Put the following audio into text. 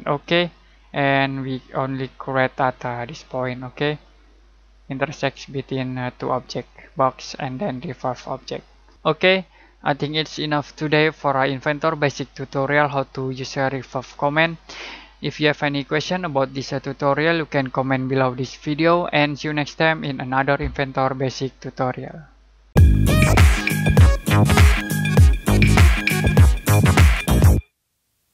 Okay, and we only create at this point. Okay, intersects between two object, box and then revolve object. Okay, I think it's enough today for our Inventor basic tutorial how to use a revolve command. If you have any question about this tutorial, you can comment below this video, and see you next time in another Inventor basic tutorial.